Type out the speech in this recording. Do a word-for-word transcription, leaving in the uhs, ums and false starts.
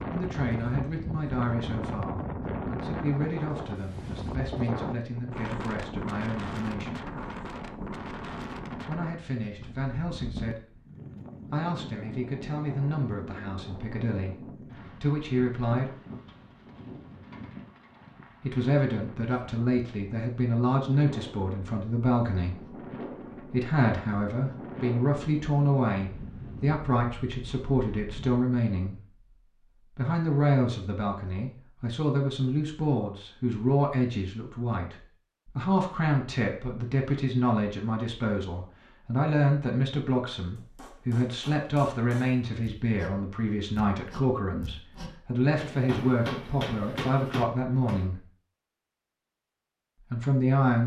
In the train I had written my diary so far, and simply read it off to them as the best means of letting them get abreast of my own information. When I had finished, Van Helsing said, I asked him if he could tell me the number of the house in Piccadilly, to which he replied, it was evident that up to lately there had been a large notice board in front of the balcony. It had, however, been roughly torn away, the uprights which had supported it still remaining. Behind the rails of the balcony I saw there were some loose boards whose raw edges looked white. A half-crown tip put the deputy's knowledge at my disposal, and I learned that Mister Bloxham, who had slept off the remains of his beer on the previous night at Corcoran's, had left for his work at Poplar at five o'clock that morning. And from the iron